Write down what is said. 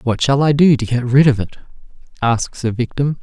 "What shall I do to get rid of it?" asks a victim.